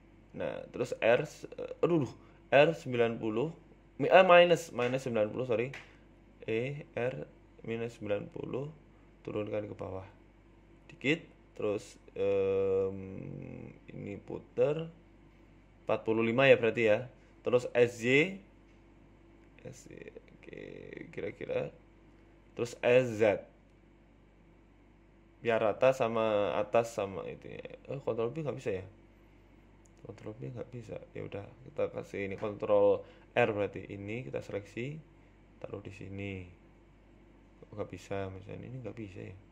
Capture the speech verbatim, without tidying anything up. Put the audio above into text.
Nah, terus R aduh, R sembilan puluh eh minus minus sembilan puluh, sorry. E R minus sembilan puluh turunkan ke bawah. Dikit, terus um, ini puter empat puluh lima ya berarti ya. Terus S Y S Y oke, kira-kira. Terus S Z biar rata sama atas sama itu ya. Oh, kontrol B nggak bisa ya? Kontrol B nggak bisa. Ya udah, kita kasih ini kontrol R berarti. Ini kita seleksi, taruh di sini. Nggak bisa, misalnya ini nggak bisa ya.